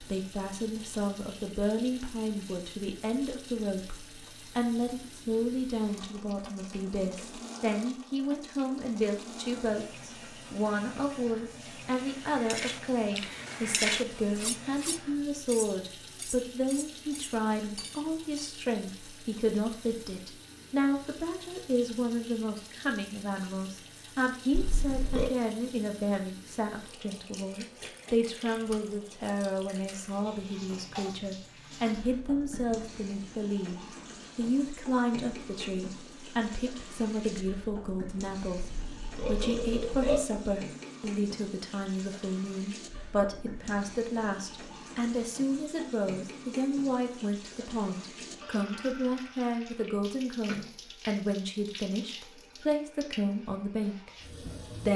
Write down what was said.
They fastened some of the burning pine wood to the end of the rope and let it slowly down to the bottom of the abyss. Then he went home and built 2 boats, one of wood and the other of clay. The second girl handed him the sword, but though he tried with all his strength, he could not lift it. Now the badger is one of the most cunning of animals, and he said again in a very sad, gentle voice. They trembled with terror when they saw the hideous creature, and hid themselves beneath the leaves. The youth climbed up the tree, and picked some of the beautiful golden apples, which he ate for his supper only till the time of the full moon. But it passed at last, and as soon as it rose, the young wife went to the pond, combed her black hair with a golden comb, and when she had finished, placed the comb on the bank.